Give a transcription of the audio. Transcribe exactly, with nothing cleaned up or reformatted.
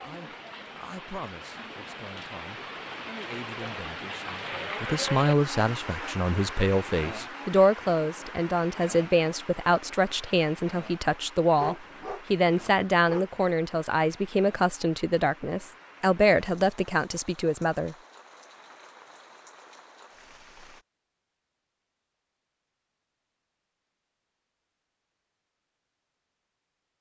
I I promise, exclaimed Tom, and the aged inventor sank back with a smile of satisfaction on his pale face. The door closed, and Dantès advanced with outstretched hands until he touched the wall. He then sat down in the corner until his eyes became accustomed to the darkness. Albert had left the Count to speak to his mother.